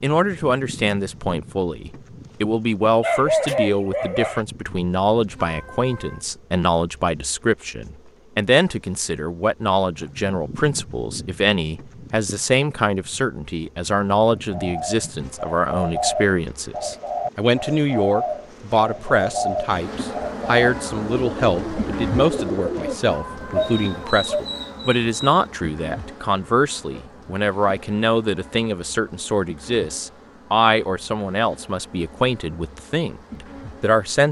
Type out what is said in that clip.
In order to understand this point fully, it will be well first to deal with the difference between knowledge by acquaintance and knowledge by description, and then to consider what knowledge of general principles, if any, has the same kind of certainty as our knowledge of the existence of our own experiences. I went to New York, bought a press and types, hired some little help, but did most of the work myself, including the press work. But it is not true that, conversely, whenever I can know that a thing of a certain sort exists, I or someone else must be acquainted with the thing, that our sense